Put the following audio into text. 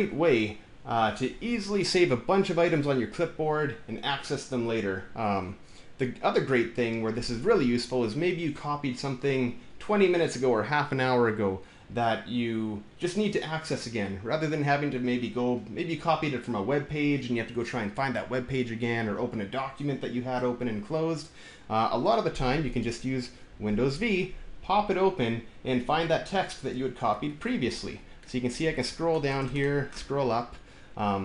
way to easily save a bunch of items on your clipboard and access them later. The other great thing where this is really useful is maybe you copied something 20 minutes ago or half an hour ago that you just need to access again, rather than having to maybe you copied it from a web page and you have to go try and find that web page again, or open a document that you had open and closed. A lot of the time you can just use Windows V, pop it open, and find that text that you had copied previously. So you can see I can scroll down here, scroll up.